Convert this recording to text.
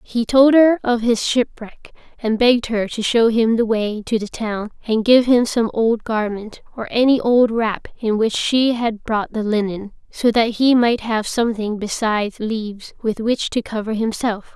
He told her of his shipwreck and begged her to show him the way to the town and give him some old garment or any old wrap in which she had brought the linen, so that he might have something besides leaves with which to cover himself.